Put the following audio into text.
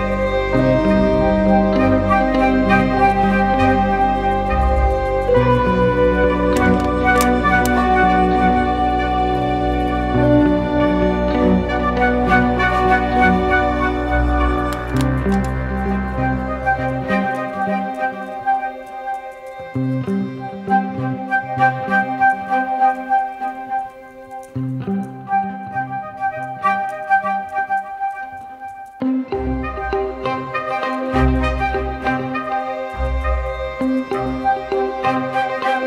(no speech)